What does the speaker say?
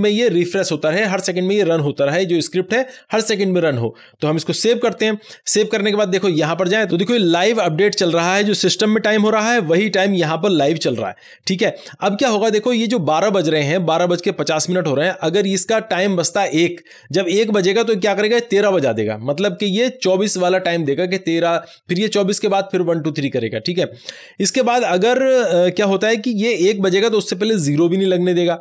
में ये रिफ्रेश होता रहे, हर सेकंड में ये रन होता रहे, जो स्क्रिप्ट है हर सेकंड में रन हो। तो हम इसको सेव करते हैं। सेव करने के बाद देखो यहां पर जाएं तो देखो लाइव अपडेट चल रहा है, जो सिस्टम में टाइम हो रहा है वही टाइम यहां पर लाइव चल रहा है। ठीक है, अब क्या होगा, देखो ये जो 12 बज रहे हैं, 12:50 हो रहे हैं, अगर इसका टाइम बचता 1, जब 1 बजेगा तो क्या करेगा, 13 बजा देगा, मतलब कि ये 24 वाला टाइम देगा कि 13, फिर ये 24 के बाद फिर 1 2 3 करेगा। ठीक है, इसके बाद अगर क्या होता है कि ये 1 बजेगा तो उससे पहले 0 भी नहीं लगने देगा।